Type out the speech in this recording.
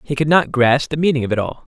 He could not grasp the meaning of it all.